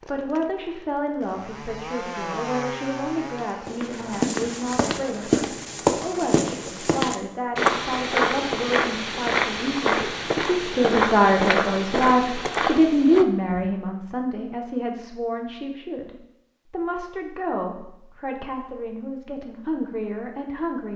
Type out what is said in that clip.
But whether she fell in love with Petruchio, or whether she was only glad to meet a man who was not afraid of her, or whether she was flattered that, in spite of her rough words and spiteful reasons, he still desired her for his wife, she did indeed marry him on Sunday, as he had sworn she should. "The mustard go!" cried Catherine, who was getting hungrier and hungrier.